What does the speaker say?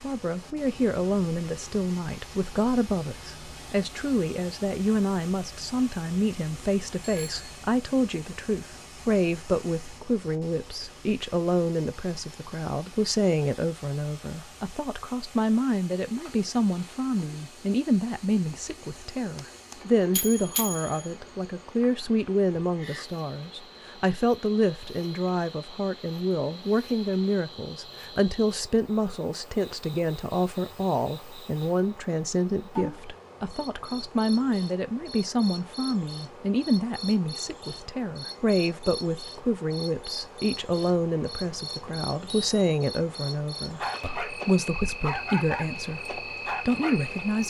Barbara, we are here alone in the still night, with God above us. As truly as that you and I must sometime meet him face to face, I told you the truth." Grave, but with quivering lips, each alone in the press of the crowd, was saying it over and over. "A thought crossed my mind that it might be someone from you, and even that made me sick with terror. Then, through the horror of it, like a clear sweet wind among the stars, I felt the lift and drive of heart and will working their miracles, until spent muscles tensed again to offer all in one transcendent gift. A thought crossed my mind that it might be someone from you, and even that made me sick with terror." Grave, but with quivering lips, each alone in the press of the crowd, was saying it over and over. Was the whispered, eager answer. "Don't you recognize